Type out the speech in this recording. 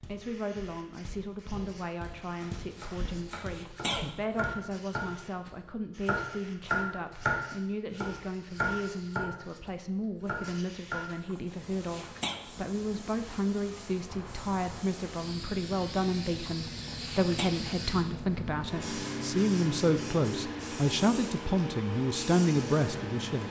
As we rode along, I settled upon the way I'd try and set poor Jim free. Bad off as I was myself, I couldn't bear to see him chained up, and knew that he was going for years and years to a place more wicked and miserable than he'd ever heard of. But we was both hungry, thirsty, tired, miserable, and pretty well done and beaten, though we hadn't had time to think about it. Seeing them so close, I shouted to Ponting, who was standing abreast of the ship.